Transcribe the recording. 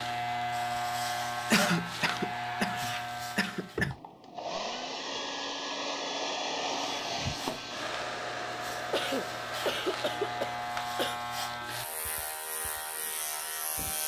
(no speech)